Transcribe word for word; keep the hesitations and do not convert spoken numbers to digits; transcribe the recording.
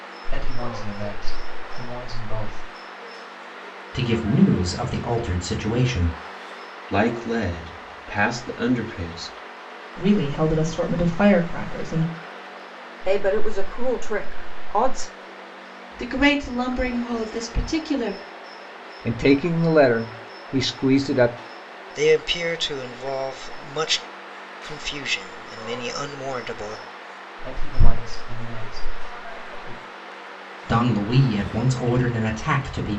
Des Moines and events. Des Moines and both. To give news of the altered situation. Like lead, past the underpass. Really held an assortment of firecrackers and... Hey, but it was a cool trick. Odds? The great lumbering hole of this particular. In taking the letter, he squeezed it up. They appear to involve much confusion and many unwarrantable. Don Louis at once ordered an attack to be